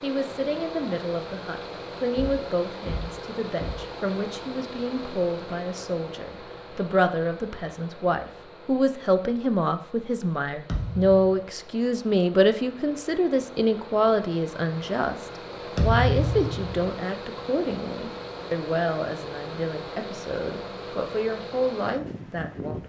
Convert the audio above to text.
He was sitting in the middle of the hut, clinging with both hands to the bench from which he was being pulled by a soldier, the brother of the peasant's wife, who was helping him off with his mire. "No, excuse me, but if you consider this inequality is unjust, why is it you don't act accordingly? Very well as an idyllic episode, but for your whole life that won't